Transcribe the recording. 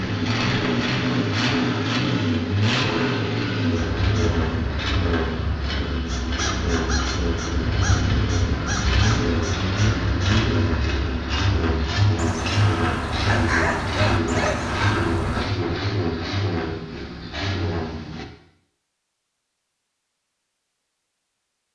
(no speech)